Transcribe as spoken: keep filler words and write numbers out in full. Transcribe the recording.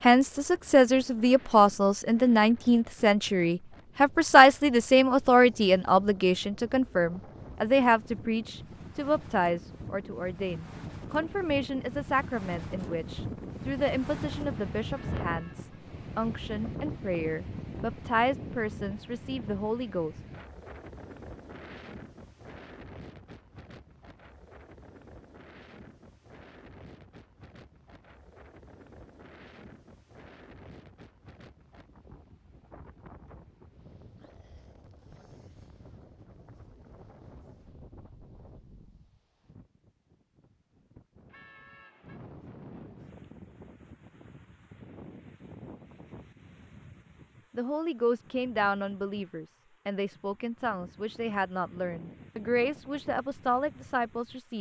Hence, the successors of the apostles in the nineteenth century have precisely the same authority and obligation to confirm as they have to preach, to baptize, or to ordain. Confirmation is a sacrament in which, through the imposition of the bishop's hands, unction, and prayer, baptized persons receive the Holy Ghost. The Holy Ghost came down on believers, and they spoke in tongues which they had not learned. The grace which the apostolic disciples received